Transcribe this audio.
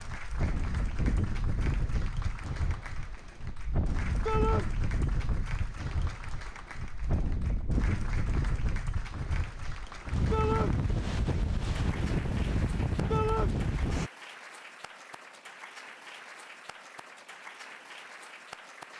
(no speech)